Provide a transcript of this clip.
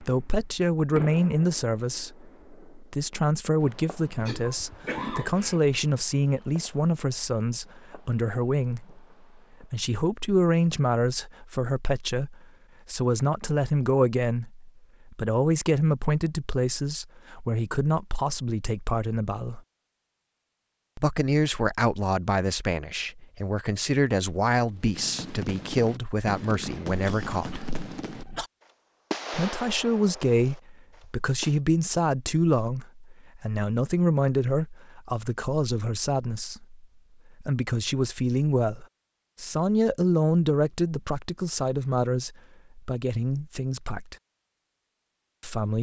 Though Petya would remain in the service, this transfer would give the Countess the consolation of seeing at least one of her sons under her wing, and she hoped to arrange matters for her Petya so as not to let him go again, but always get him appointed to places where he could not possibly take part in a battle. Buccaneers were outlawed by the Spanish and were considered as wild beasts to be killed without mercy whenever caught. Natasha was gay because she had been sad too long, and now nothing reminded her of the cause of her sadness, and because she was feeling well. Sonia alone directed the practical side of matters by getting things packed. Family